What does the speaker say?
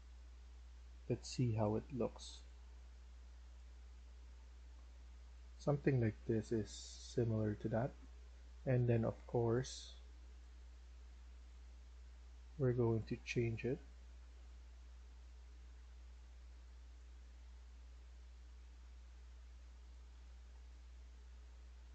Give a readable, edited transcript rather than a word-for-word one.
Let's see how it looks. Something like this is similar to that. And then of course, we're going to change it.